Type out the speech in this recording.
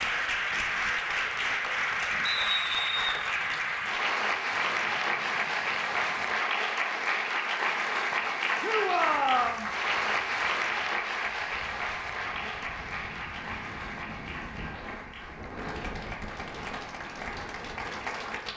(no speech)